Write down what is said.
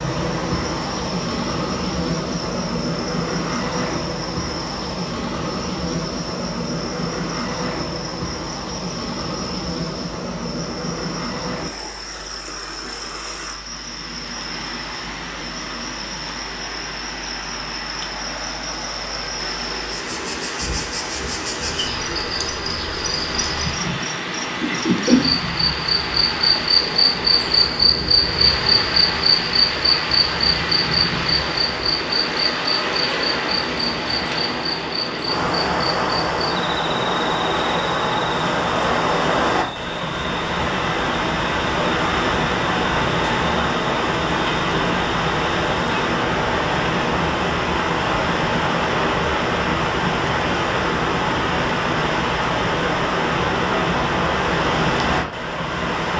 (no speech)